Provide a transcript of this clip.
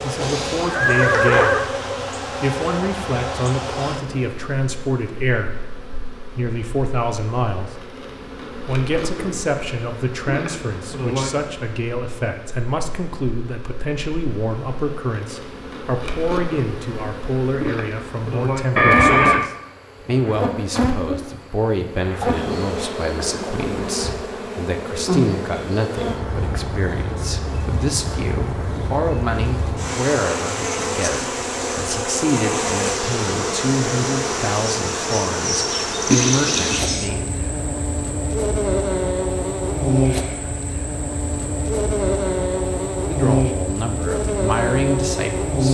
This is the fourth day of gale. If one reflects on the quantity of transported air, nearly 4,000 miles, one gets a conception of the transference which such a gale affects, and must conclude that potentially warm upper currents are pouring into our polar area from more temperate sources. It may well be supposed that Bori benefited most by this acquaintance, and that Christina got nothing but experience. With this view, he borrowed money wherever he could get it, and succeeded in obtaining 200,000 florins from a merchant named a number of admiring disciples.